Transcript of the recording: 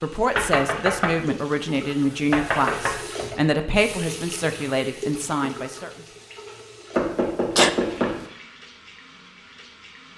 Report says that this movement originated in the junior class and that a paper has been circulated and signed by certain